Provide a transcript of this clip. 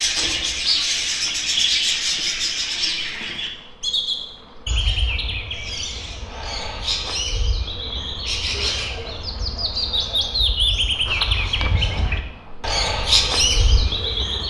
(no speech)